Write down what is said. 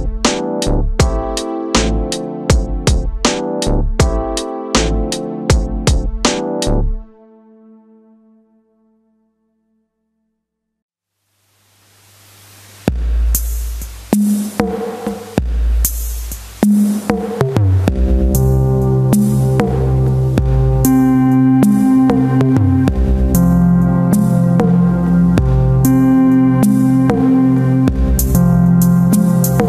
(no speech)